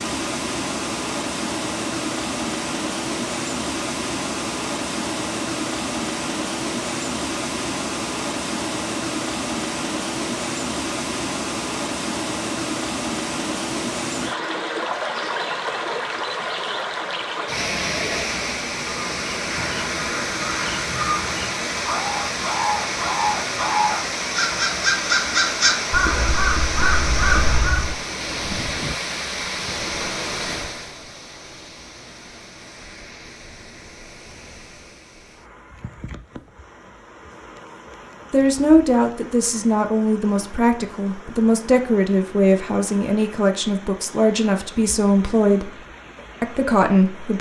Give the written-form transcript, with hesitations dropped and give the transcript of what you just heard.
There is no doubt that this is not only the most practical, but the most decorative way of housing any collection of books large enough to be so employed. The cotton would